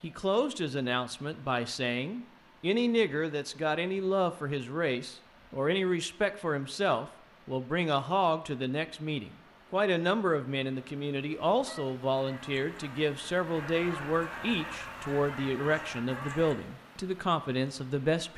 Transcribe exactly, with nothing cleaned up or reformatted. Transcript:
He closed his announcement by saying, "Any nigger that's got any love for his race or any respect for himself will bring a hog to the next meeting." Quite a number of men in the community also volunteered to give several days' work each toward the erection of the building, to the confidence of the best